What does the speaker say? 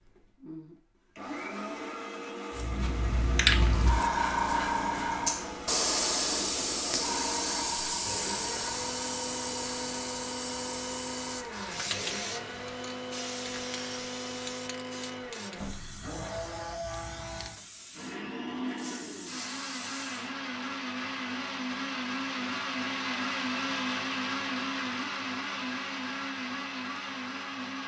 (no speech)